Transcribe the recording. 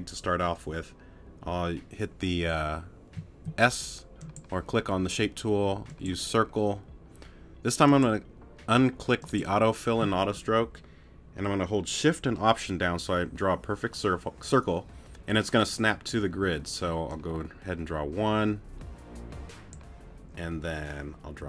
to start off with. I'll hit the S or click on the shape tool, use circle. This time I'm going to unclick the autofill and auto stroke, and I'm going to hold shift and option down so I draw a perfect circle, and it's going to snap to the grid. So I'll go ahead and draw one, and then I'll draw